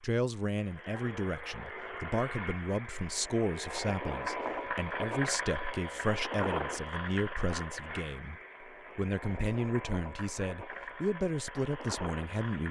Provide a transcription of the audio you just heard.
Trails ran in every direction. The bark had been rubbed from scores of saplings, and every step gave fresh evidence of the near presence of game. When their companion returned, he said, "We had better split up this morning, hadn't we,